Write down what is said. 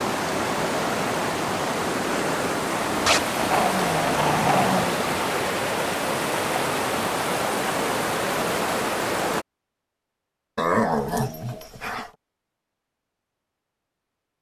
(no speech)